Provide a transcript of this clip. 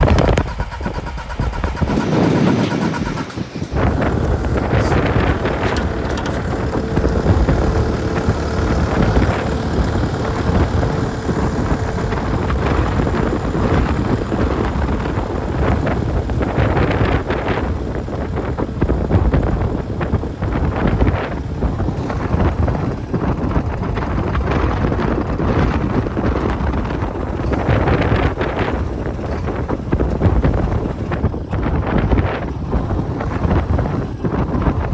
(no speech)